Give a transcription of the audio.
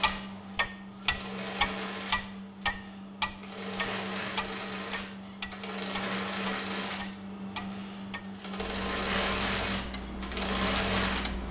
(no speech)